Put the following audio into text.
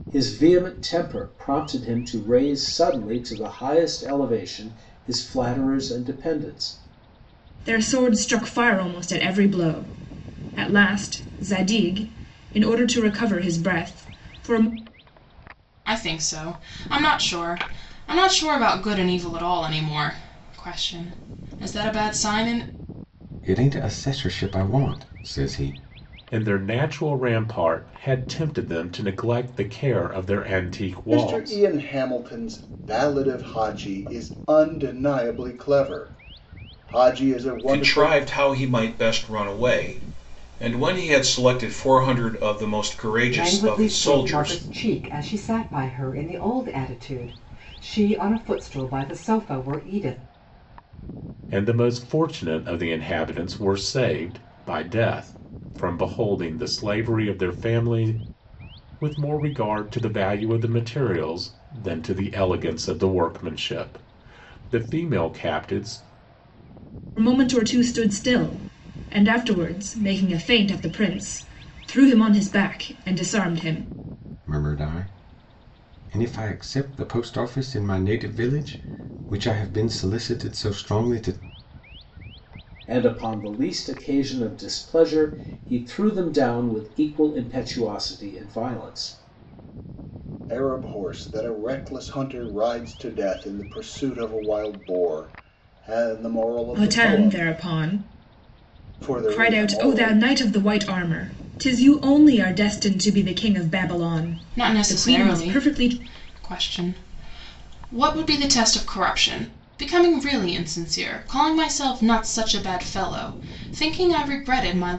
His vehement temper prompted him to raise suddenly to the highest elevation his flatterers and dependents. Their swords struck fire almost at every blow. At last, Zadig, in order to recover his breath, I think so. I'm not sure about good and evil at all anymore. Question. Is that a bad sign? It ain't a assessorship I want, says he. And their natural rampart had tempted them to neglect the care of their antique walls. Mr. Ian Hamilton's Ballad of Hadji is undeniably clever. Hadji is a wonderful... contrived how he might best run away, and when he had selected 400 of the most courageous of his soldiers... Margaret's cheek as she sat by her in the old attitude, she on a footstool by the sofa where Edith... And the most fortunate of the inhabitants were saved, by death, from beholding the slavery of their family with more regard to the value of the materials than to the elegance of the workmanship. The female captives for a moment or two stood still, and afterwards, making a feint at the prince, threw him on his back and disarmed him. Murmured I, and if I accept the post office in my native village, which I have been solicited so strongly to... And upon the least occasion of displeasure, he threw them down with equal impetuosity and violence. Arab horse that a reckless hunter rides to death in the pursuit of a wild boar, and the moral of Hotan thereupon cried out, O thou knight of the white armor, 'tis you only are destined to be the king of Babylon. Not necessarily. The queen was perfectly... Question. What would be the test of corruption? Becoming really insincere, calling myself not such a bad fellow, thinking I regretted my